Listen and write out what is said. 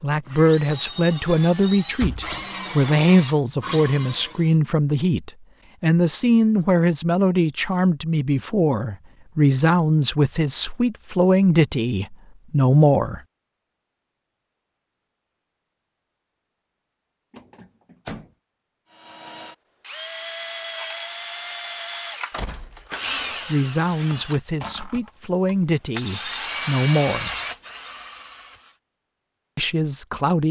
Blackbird has fled to another retreat, where the hazels afford him a screen from the heat, and the scene where his melody charmed me before resounds with his sweet flowing ditty no more. Resounds with his sweet flowing ditty no more. Is cloudy